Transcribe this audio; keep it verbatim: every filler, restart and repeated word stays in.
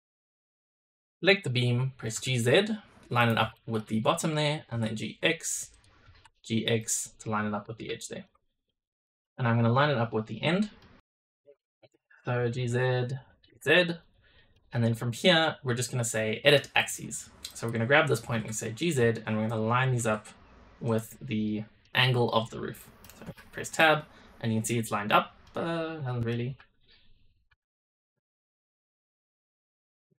Select the beam, press G Z, line it up with the bottom there, and then G X, G X to line it up with the edge there. And I'm going to line it up with the end. So G Z, G Z, and then from here, we're just going to say edit axes. So we're going to grab this point and say G Z, and we're going to line these up with the angle of the roof. So press tab, and you can see it's lined up, but hasn't really.